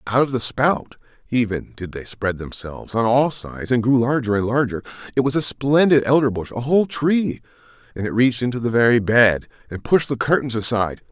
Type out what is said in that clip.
Out of the spout, even, did they spread themselves on all sides and grew larger and larger. It was a splendid elder bush, a whole tree, and it reached into the very bed and pushed the curtains aside.